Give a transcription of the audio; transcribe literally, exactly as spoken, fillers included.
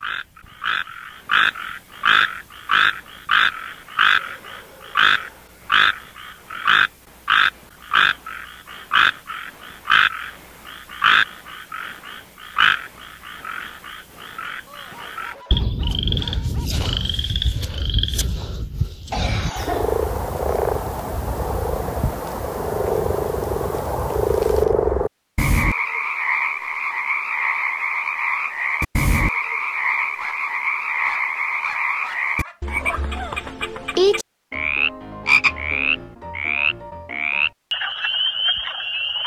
(no speech)